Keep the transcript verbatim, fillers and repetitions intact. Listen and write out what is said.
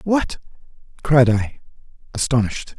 "What?" cried I, astonished.